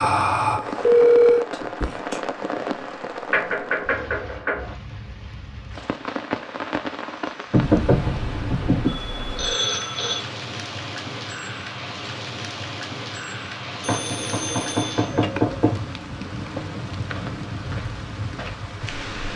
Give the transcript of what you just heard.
(no speech)